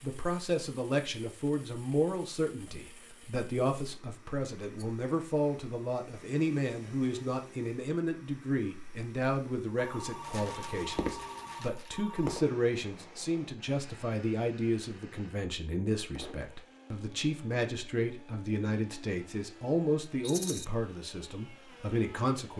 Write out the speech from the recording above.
The process of election affords a moral certainty that the office of president will never fall to the lot of any man who is not in an eminent degree endowed with the requisite qualifications. But two considerations seem to justify the ideas of the convention in this respect. The Chief Magistrate of the United States is almost the only part of the system of any consequence